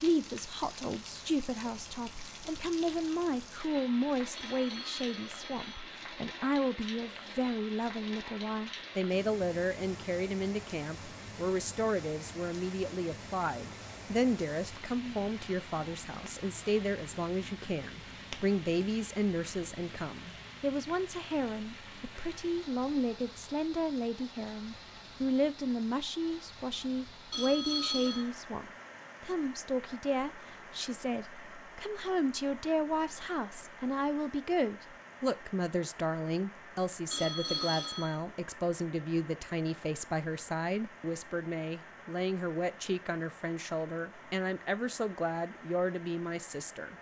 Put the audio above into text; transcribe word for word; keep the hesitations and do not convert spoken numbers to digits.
Leave this hot old stupid housetop and come live in my cool, moist, wavy, shady swamp, and I will be your very loving little wife." They made a litter and carried him into camp, where restoratives were immediately applied. "Then, dearest, come home to your father's house and stay there as long as you can. Bring babies and nurses and come." There was once a heron, a pretty, long-legged, slender lady heron, who lived in the mushy, squashy, wading, shady swamp. "Come, Storky dear," she said, "come home to your dear wife's house, and I will be good." "Look, mother's darling," Elsie said with a glad smile, exposing to view the tiny face by her side, whispered May, laying her wet cheek on her friend's shoulder, "and I'm ever so glad you're to be my sister."